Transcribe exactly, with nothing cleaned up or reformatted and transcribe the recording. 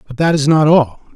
But that is not all.